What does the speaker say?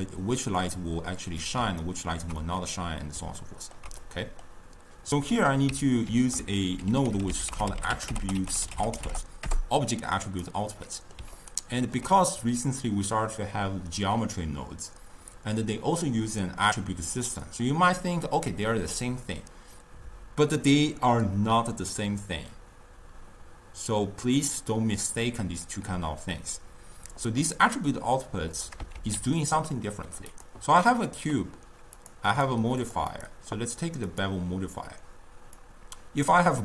which light will actually shine, which light will not shine, and so on and so forth. Okay. So here I need to use a node which is called attributes output, object attribute output. And because recently we started to have geometry nodes, and they also use an attribute system. So you might think, okay, they are the same thing, but they are not the same thing. So please don't mistake these two kind of things. So this attribute output is doing something differently. So I have a cube, I have a modifier. So let's take the bevel modifier. If I have